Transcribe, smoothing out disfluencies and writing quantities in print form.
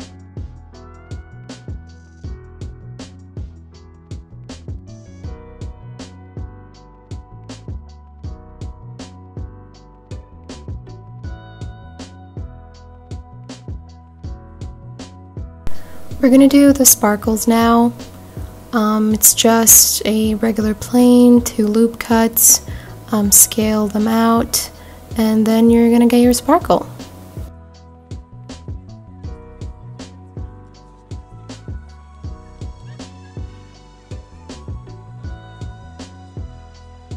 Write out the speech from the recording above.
We're going to do the sparkles now. It's just a regular plane, 2 loop cuts, scale them out, and then you're going to get your sparkle.